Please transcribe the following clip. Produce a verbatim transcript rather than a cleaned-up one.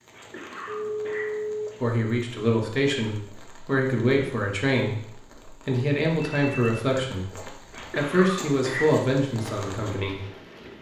For he reached a little station where he could wait for a train, and he had ample time for reflection. At first he was full of vengeance on the company,